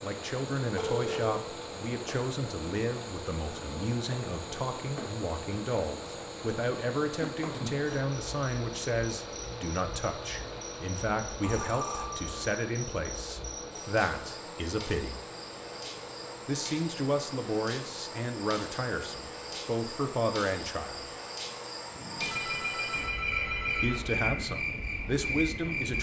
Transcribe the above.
Like children in a toy shop, we have chosen to live with the most amusing of talking and walking dolls, without ever attempting to tear down the sign which says, "Do not touch." In fact, we have helped to set it in place. That is a pity. This seems to us laborious and rather tiresome, both for father and child. Is to have some. This wisdom is a